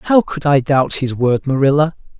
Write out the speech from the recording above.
How could I doubt his word, Marilla?